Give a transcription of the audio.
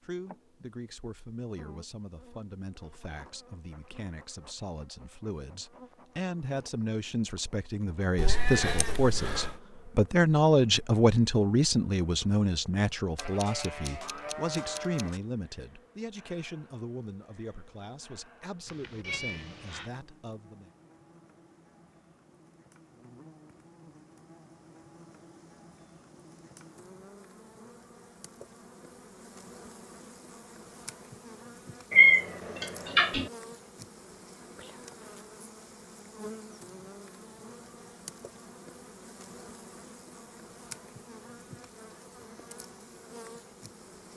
True, the Greeks were familiar with some of the fundamental facts of the mechanics of solids and fluids, and had some notions respecting the various physical forces, but their knowledge of what until recently was known as natural philosophy was extremely limited. The education of the woman of the upper class was absolutely the same as that of the man.